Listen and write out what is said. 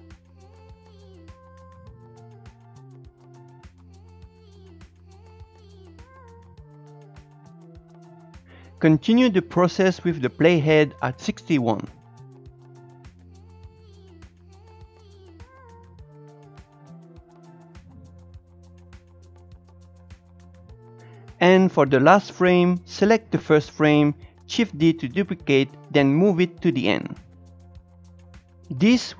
Continue the process with the playhead at 61. And for the last frame, select the first frame, Shift D to duplicate, then move it to the end. This